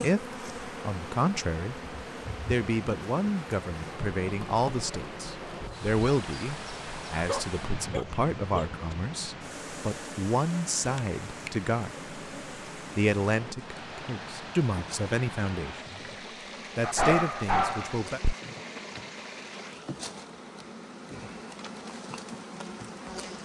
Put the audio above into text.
If, on the contrary, there be but one government pervading all the states, there will be, as to the principal part of our commerce, but one side to guard, the Atlantic coast. Do marks have any foundation? That state of things which will